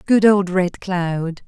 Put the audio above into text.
Good old red cloud.